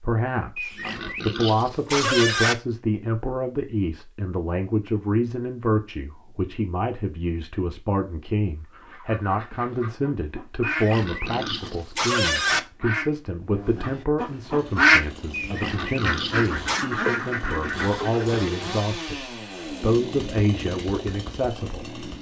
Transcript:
Perhaps the philosopher who addresses the Emperor of the East in the language of reason and virtue which he might have used to a Spartan king had not condescended to form a practicable scheme consistent with the temper and circumstances of a degenerate age. Eastern emperors were already exhausted. Those of Asia were inaccessible.